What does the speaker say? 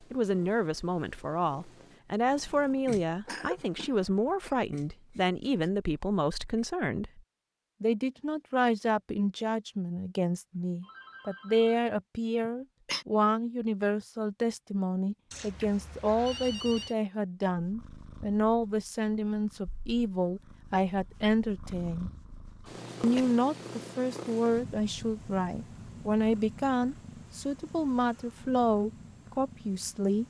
It was a nervous moment for all, and as for Amelia, I think she was more frightened than even the people most concerned. They did not rise up in judgment against me, but there appeared one universal testimony against all the good I had done and all the sentiments of evil I had entertained. I knew not the first word I should write. When I began, suitable matter flowed copiously